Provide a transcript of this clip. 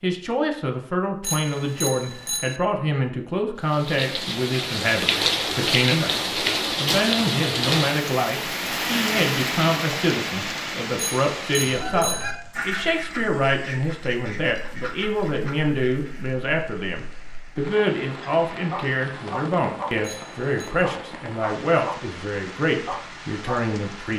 His choice of the fertile plain of the Jordan had brought him into close contact with its inhabitants, the Canaanites. Abandoning his nomadic life, he had become a citizen of the corrupt city of Sodom. Is Shakespeare right in his statement that the evil that men do lives after them? The good is oft interred with their bones. Yes, very precious, and thy wealth is very great, returning the priest.